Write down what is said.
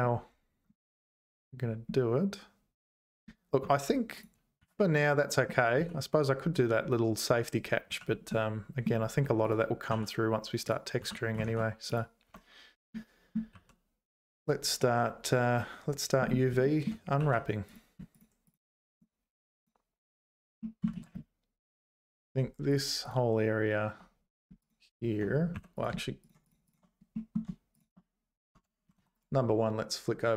Now I'm going to do it. Look, I think for now that's okay. I suppose I could do that little safety catch, but again, I think a lot of that will come through once we start texturing anyway. So let's start UV unwrapping. I think this whole area here, well actually, number one, let's flick over